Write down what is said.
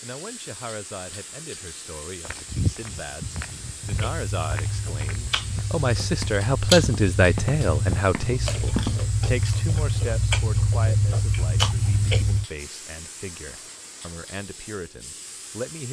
Now when Scheherazade had ended her story of the two Sinbads, Dinarzade exclaimed, "O my sister, how pleasant is thy tale, and how tasteful!" Takes 2 more steps toward quietness of life, relief, even face and figure. Farmer and a Puritan. Let me hear